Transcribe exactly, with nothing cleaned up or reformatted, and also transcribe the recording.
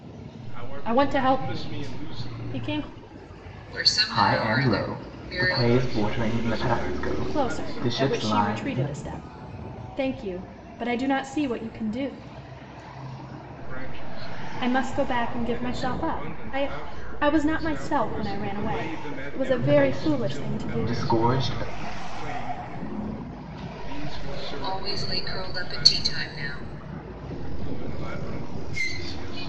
I want to help. You came. High and low. The prey is bordering and the patterns go. Closer. The ship's line. At which she retreated a step. Thank you, but I do not see what you can do. I must go back and give myself up. I, I was not myself when I ran away. It was a very foolish thing to do. Disgorged. Always lay curled up at tea time now.